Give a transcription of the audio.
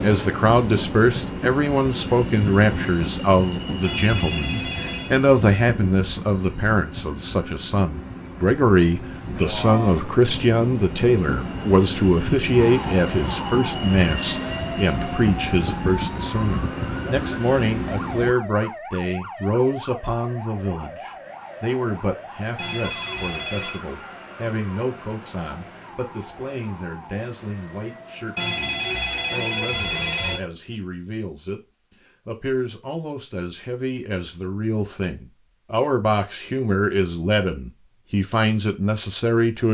As the crowd dispersed, everyone spoke in raptures of the gentleman, and of the happiness of the parents of such a son. Gregory, the son of Christian the tailor, was to officiate at his first Mass and preach his first sermon. Next morning, a clear, bright day rose upon the village. They were but half-dressed for the festival, having no coats on, but displaying their dazzling white shirt-sleeves. Earl Resident, as he reveals it, appears almost as heavy as the real thing. Auerbach's humor is leaden. He finds it necessary to